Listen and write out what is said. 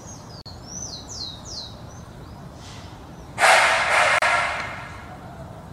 (no speech)